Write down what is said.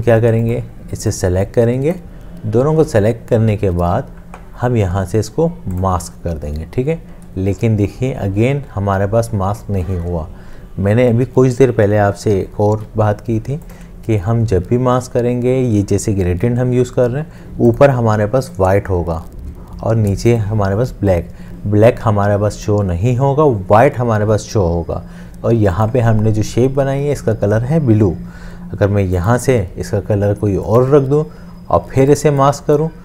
क्या करेंगे, इसे सेलेक्ट करेंगे। दोनों को सेलेक्ट करने के बाद हम यहाँ से इसको मास्क कर देंगे, ठीक है। लेकिन देखिए अगेन हमारे पास मास्क नहीं हुआ। मैंने अभी कुछ देर पहले आपसे एक और बात की थी कि हम जब भी मास्क करेंगे, ये जैसे ग्रेडियंट हम यूज़ कर रहे हैं, ऊपर हमारे पास वाइट होगा और नीचे हमारे पास ब्लैक हमारे पास शो नहीं होगा, वाइट हमारे पास शो होगा। और यहाँ पे हमने जो शेप बनाई है इसका कलर है ब्लू। अगर मैं यहाँ से इसका कलर कोई और रख दूँ और फिर इसे मास्क करूँ